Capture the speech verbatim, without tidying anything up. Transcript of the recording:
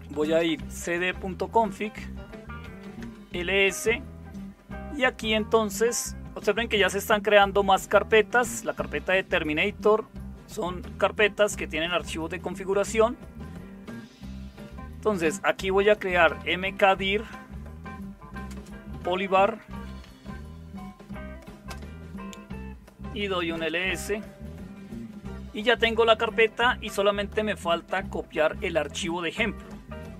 voy a ir cd.config ls y aquí entonces observen que ya se están creando más carpetas. La carpeta de Terminator son carpetas que tienen archivos de configuración. Entonces aquí voy a crear mkdir polybar y doy un ls y ya tengo la carpeta y solamente me falta copiar el archivo de ejemplo.